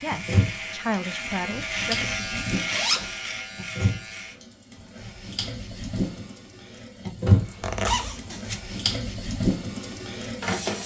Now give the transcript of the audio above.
Yes, childish prattle. Repetition.